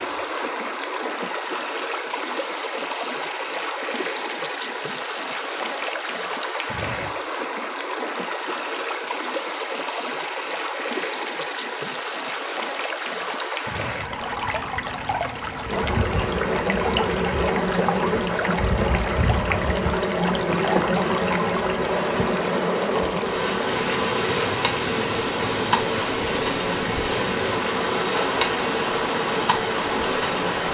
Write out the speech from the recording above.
(no speech)